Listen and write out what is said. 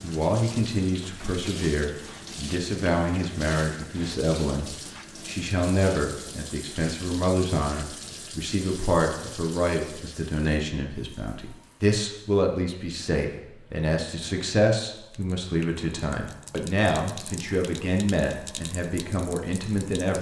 While he continues to persevere in disavowing his marriage with Miss Evelyn, she shall never, at the expense of her mother's honor, receive a part of her right as the donation of his bounty. This will at least be safe, and as to success, we must leave it to time. But now, since you have again met and have become more intimate than ever,